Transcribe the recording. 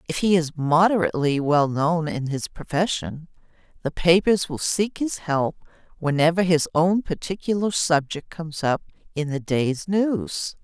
If he is moderately well known in his profession, the papers will seek his help whenever his own particular subject comes up in the day's news.